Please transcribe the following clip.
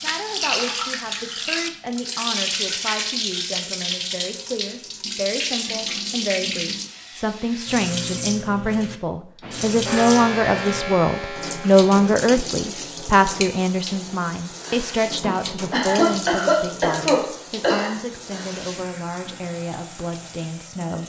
matter about which we have the courage and the honor to apply to you, gentlemen, is very clear, very simple, and very brief. Something strange and incomprehensible, as if no longer of this world, no longer earthly, passed through Anderson's mind. He stretched out to the full length of his big body, his arms extended over a large area of blood-stained snow.